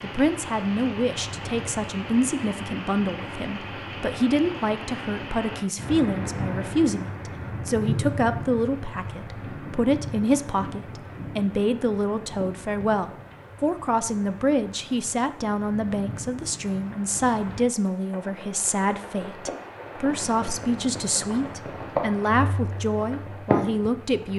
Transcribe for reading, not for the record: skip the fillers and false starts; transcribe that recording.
The prince had no wish to take such an insignificant bundle with him, but he didn't like to hurt Puddockie's feelings by refusing it, so he took up the little packet, put it in his pocket, and bade the little toad farewell. Before crossing the bridge, he sat down on the banks of the stream and sighed dismally over his sad fate, purr soft speeches to Sweet, and laughed with joy while he looked at Beauty